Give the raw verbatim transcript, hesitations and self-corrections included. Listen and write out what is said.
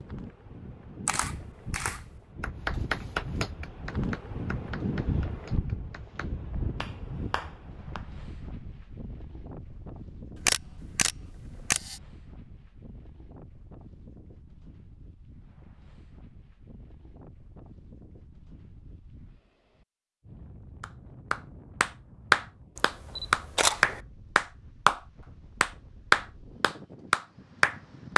(no speech)